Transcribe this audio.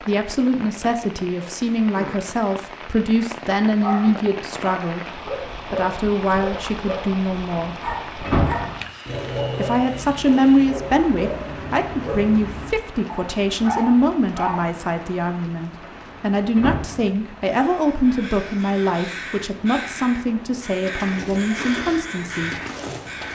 The absolute necessity of seeming like herself produced then an immediate struggle, but after a while she could do no more. "If I had such a memory as Benwick, I could bring you 50 quotations in a moment on my side the argument, and I do not think I ever opened a book in my life which had not something to say upon woman's inconstancy.